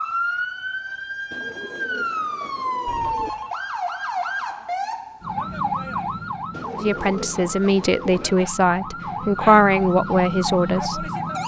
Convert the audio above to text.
The apprentices immediately to his side, inquiring what were his orders.